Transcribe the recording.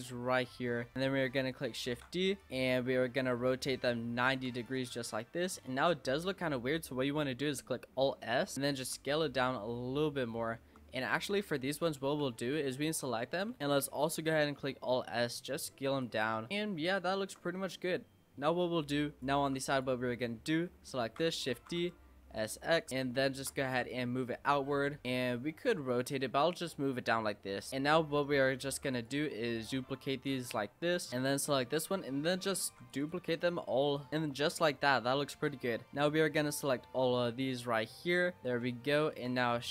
right here, and then we're gonna click Shift D and we are gonna rotate them 90 degrees just like this. And now it does look kind of weird, so what you want to do is click Alt S and then just scale it down a little bit more. And actually for these ones, what we'll do is we can select them, and let's also go ahead and click Alt S, just scale them down. And yeah, that looks pretty much good. Now what we'll do, now on the side, what we're gonna do, select this, Shift D, SX, and then just go ahead and move it outward. And we could rotate it, but I'll just move it down like this. And now what we are just gonna do is duplicate these like this, and then select this one, and then just duplicate them all, and then just like that. That looks pretty good. Now we are gonna select all of these right here. There we go. And now